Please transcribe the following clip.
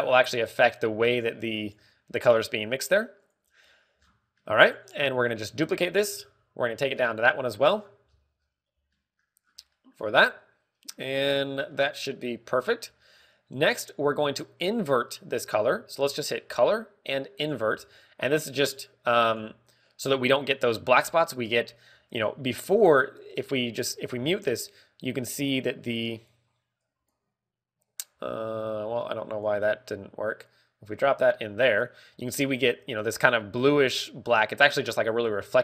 will actually affect the way that the color is being mixed there. All right, and we're going to just duplicate this. We're going to take it down to that one as well for that, and that should be perfect. Next, we're going to invert this color. So let's just hit color and invert, and this is just so that we don't get those black spots. We get, you know, before, if we mute this, you can see that the well, I don't know why that didn't work. If we drop that in there, you can see we get, you know, this kind of bluish black. It's actually just like a really reflective